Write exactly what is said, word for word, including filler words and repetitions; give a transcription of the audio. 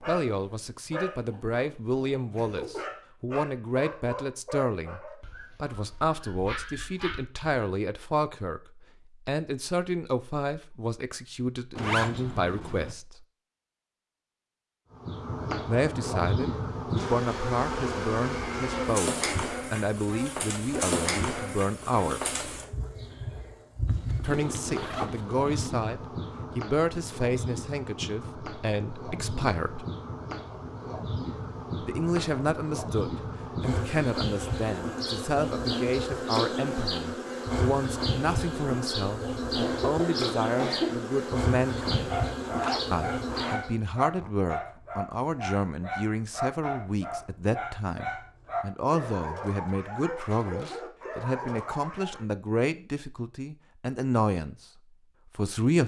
Balliol was succeeded by the brave William Wallace, who won a great battle at Stirling, but was afterwards defeated entirely at Falkirk, and in thirteen oh five was executed in London by request. They have decided that Bonaparte has burned his boat, and I believe that we are ready to burn ours. Turning sick at the gory sight, he buried his face in his handkerchief and expired. The English have not understood and cannot understand the self-abnegation of our emperor, who wants nothing for himself and only desires the good of mankind. I had been hard at work on our German during several weeks at that time, and although we had made good progress, it had been accomplished under great difficulty and annoyance. For three of